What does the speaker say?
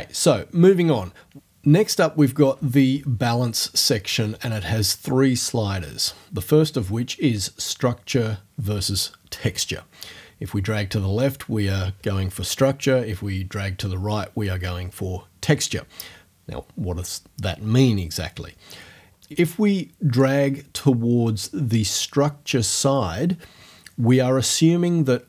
So moving on. Next up, we've got the balance section, and it has 3 sliders. The first of which is structure versus texture. If we drag to the left, we are going for structure. If we drag to the right, we are going for texture. Now, what does that mean exactly? If we drag towards the structure side, we are assuming that